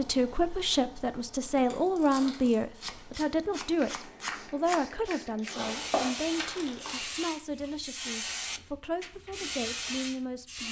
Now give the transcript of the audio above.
to equip a ship that was to sail all round the earth, but I did not do it, although I could have done so, and then too I smell so deliciously, for close before the gate, being the most